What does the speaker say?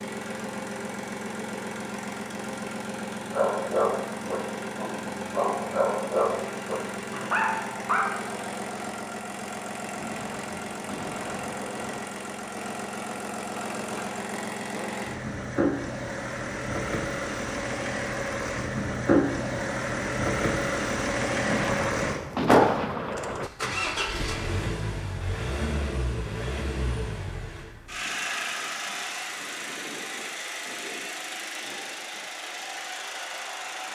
(no speech)